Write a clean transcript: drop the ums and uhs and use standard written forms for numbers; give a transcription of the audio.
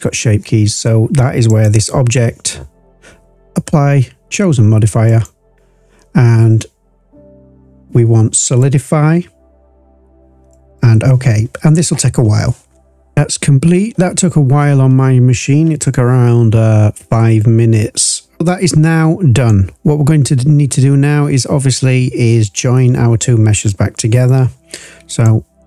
got shape keys. So that is where this object, apply chosen modifier, and we want solidify and OK. And this will take a while. That's complete. That took a while on my machine. It took around 5 minutes. That is now done. What we're going to need to do now is obviously join our two meshes back together. So